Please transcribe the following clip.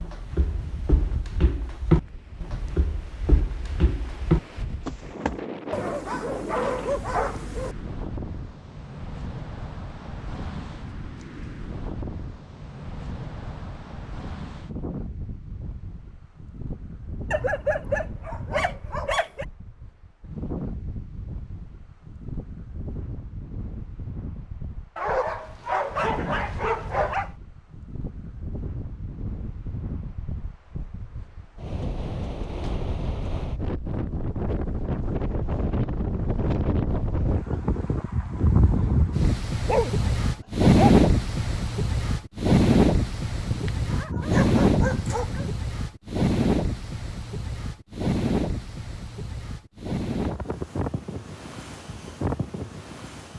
(no speech)